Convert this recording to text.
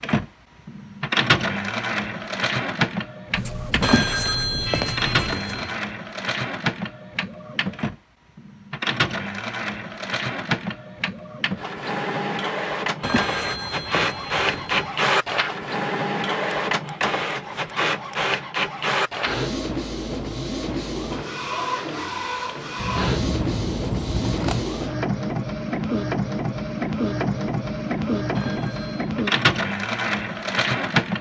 (no speech)